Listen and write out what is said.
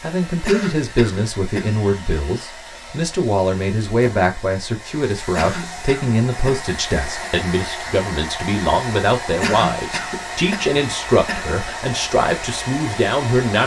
Having completed his business with the inward bills, Mr. Waller made his way back by a circuitous route, taking in the postage desk. Admit governments to be long without their wives. Teach and instruct her, and strive to smooth down her natural